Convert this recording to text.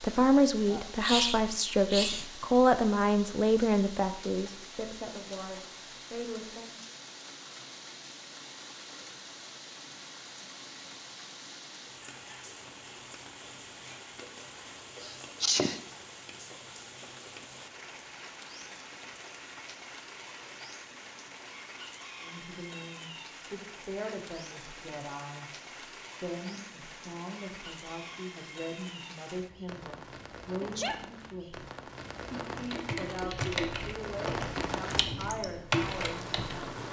The farmer's wheat, the housewife's sugar, coal at the mines, labor in the factories, ships at the wharves, trade with It's fair to bring this Jedi. Then, the song that Kowalski had read in his mother's hymnbook rose into his lips. He seized Kowalski and flew away, now higher and higher.